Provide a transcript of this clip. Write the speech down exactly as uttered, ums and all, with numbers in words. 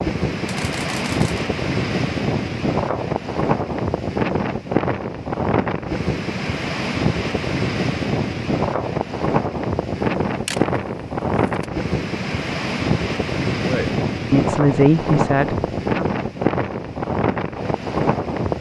It's Lizzie, you said.